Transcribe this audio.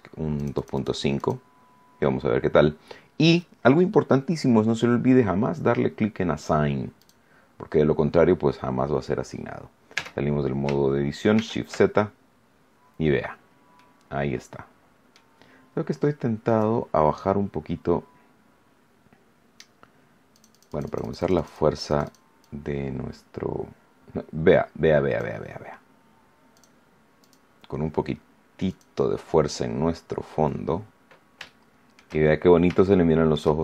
un 2.5 y vamos a ver qué tal. Y algo importantísimo es no se le olvide jamás darle clic en Assign, porque de lo contrario pues jamás va a ser asignado. Salimos del modo de edición, Shift Z y vea, ahí está. Creo que estoy tentado a bajar un poquito, bueno, para comenzar, la fuerza de nuestro... Vea. Con un poquitito de fuerza en nuestro fondo. Y vea qué bonito se le miran los ojos